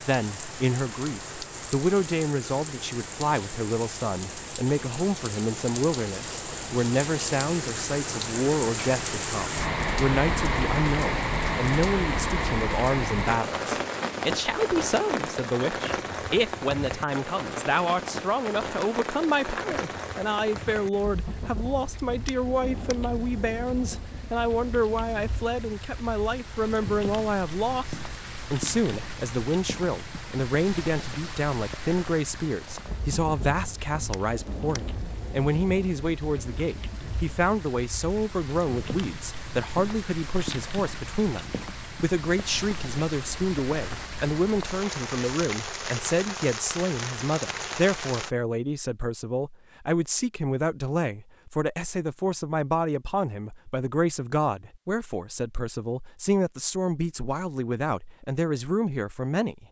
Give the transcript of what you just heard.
Then, in her grief, the widow dame resolved that she would fly with her little son, and make a home for him in some wilderness, where never sounds or sights of war or death would come, where nights would be unknown, and no one would speak to him of arms and battles. "It shall be so," said the witch, "if when the time comes thou art strong enough to overcome my power." "And I, fair lord, have lost my dear wife and my wee bairns, and I wonder why I fled and kept my life, remembering all I have lost." And soon, as the wind shrilled, and the rain began to beat down like thin grey spears, he saw a vast castle rise before him, and when he made his way towards the gate, he found the way so overgrown with weeds that hardly could he push his horse between them. With a great shriek his mother swooned away, and the women turned him from the room, and said he had slain his mother. "Therefore, fair lady," said Perceval, "I would seek him without delay, for to essay the force of my body upon him, by the grace of God." "Wherefore," said Perceval, "seeing that the storm beats wildly without, and there is room here for many?"